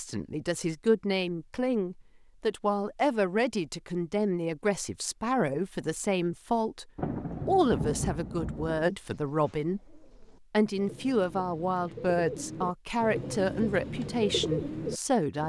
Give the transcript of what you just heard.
constantly does his good name cling, that while ever ready to condemn the aggressive sparrow for the same fault, all of us have a good word for the robin, and in few of our wild birds are character and reputation so diverse.